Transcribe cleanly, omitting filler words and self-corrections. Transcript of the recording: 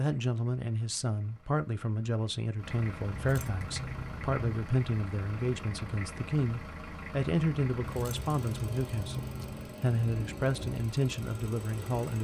That gentleman and his son, partly from a jealousy entertained for Fairfax, partly repenting of their engagements against the king, had entered into a correspondence with Newcastle, and had expressed an intention of delivering Hull and